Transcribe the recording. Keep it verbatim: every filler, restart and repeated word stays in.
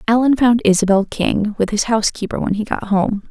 Alan found Isabel King with his housekeeper when he got home.